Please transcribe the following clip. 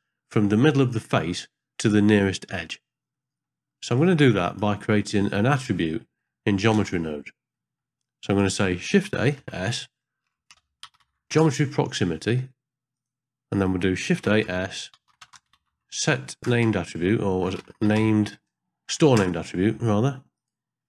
from the middle of the face to the nearest edge. So I'm going to do that by creating an attribute in Geometry Node. So I'm going to say Shift-A, S, Geometry Proximity, and then we'll do Shift-A, S, Set Named Attribute, or was it named, Store Named Attribute rather,